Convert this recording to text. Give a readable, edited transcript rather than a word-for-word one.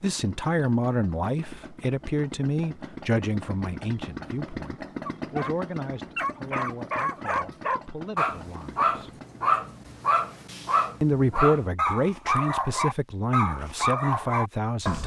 This entire modern life, it appeared to me, judging from my ancient viewpoint, was organized along what I call political lines. In the report of a great trans-Pacific liner of 75,000